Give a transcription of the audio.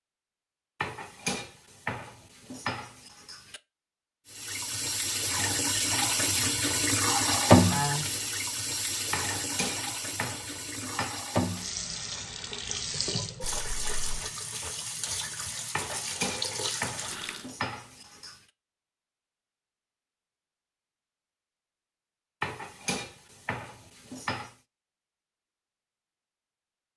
(no speech)